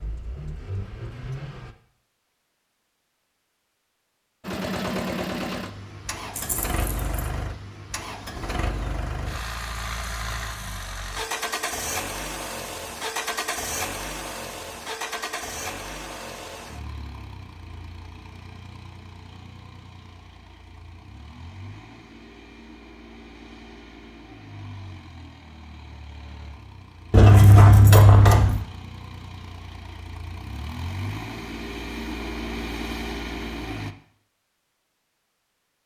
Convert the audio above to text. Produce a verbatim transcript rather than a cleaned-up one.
(no speech)